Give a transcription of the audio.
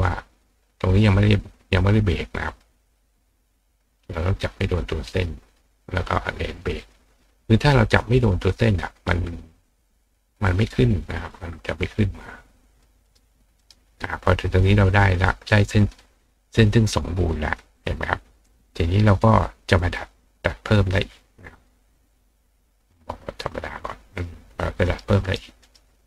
ว่าตรงนี้ยังไม่ได้เบรกนะครับเราต้องจับไม่โดนตัวเส้นแล้วก็อันเดนเบรกหรือถ้าเราจับไม่โดนตัวเส้นมันไม่ขึ้นนะครับมันจะไม่ขึ้นมาพอถึงตรงนี้เราได้ละใช้เส้นซึ่งสมบูรณ์แล้วเห็นไหมครับทีนี้เราก็จะมาดัดเพิ่มได้อีกนะครับบอกธรรมดาก่อนเราจะดัดเพิ่มได้อีก